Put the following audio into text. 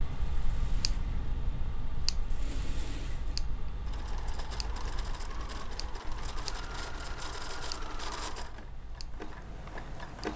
(no speech)